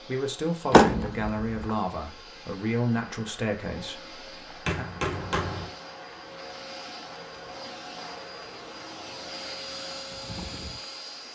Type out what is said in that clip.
We were still following the gallery of lava, a real natural staircase.